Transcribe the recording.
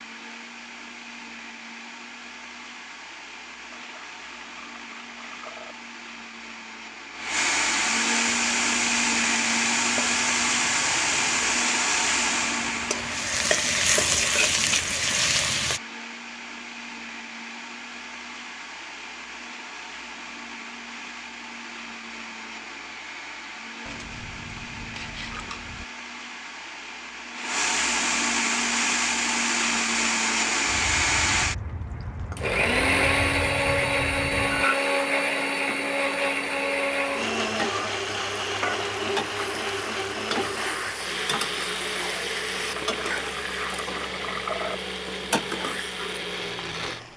(no speech)